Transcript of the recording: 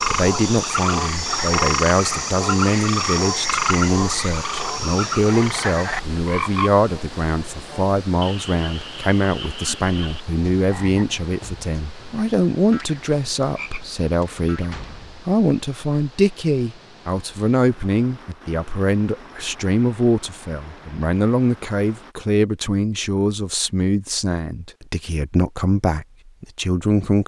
But they did not find him, though they roused a dozen men in the village to join in the search. And old Bill himself, who knew every yard of the ground for 5 miles round, came out with the spaniel, who knew every inch of it for 10. "I don't want to dress up," said Elfrida. "I want to find Dickie." Out of an opening at the upper end, a stream of water fell and ran along the cave, clear between shores of smooth sand. Dickie had not come back. The children from